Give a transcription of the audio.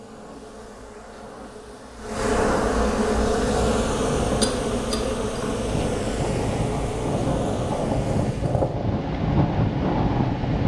(no speech)